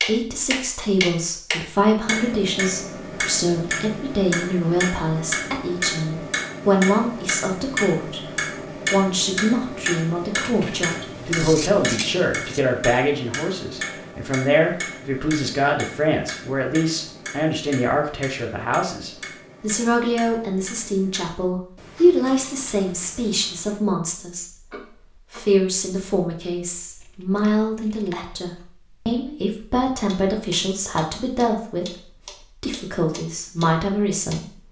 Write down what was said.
86 tables and 500 dishes are served every day in the royal palace at each inn. When one is of the court, one should not dream of the courtyard. To the hotel, be sure to get our baggage and horses, and from there, if it pleases God, to France, where at least I understand the architecture of the houses. The Seraglio and the Sistine Chapel utilize the same species of monsters, fierce in the former case, mild in the latter. If bad-tempered officials had to be dealt with, difficulties might have arisen.